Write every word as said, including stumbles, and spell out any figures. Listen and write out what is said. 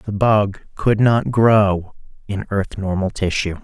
The bug could not grow in Earth normal tissue.